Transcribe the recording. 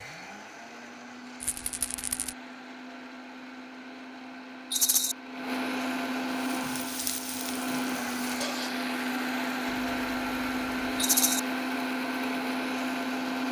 (no speech)